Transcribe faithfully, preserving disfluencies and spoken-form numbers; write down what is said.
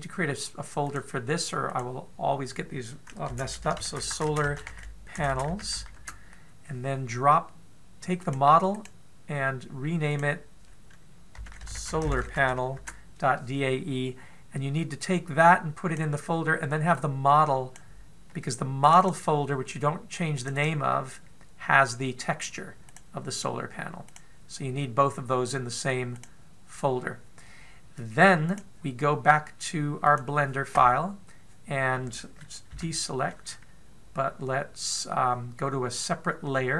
to create a, a folder for this, or I will always get these uh, messed up. So solar panels, and then drop, take the model and rename it solar panel dot D A E, and you need to take that and put it in the folder, and then have the model, because the model folder, which you don't change the name of, has the texture of the solar panel. So you need both of those in the same folder. Then we go back to our Blender file, and let's deselect, but let's um, go to a separate layer.